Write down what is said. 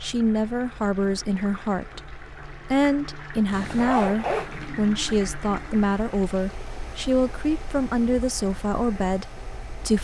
she never harbors in her heart, and in half an hour, when she has thought the matter over, she will creep from under the sofa or bed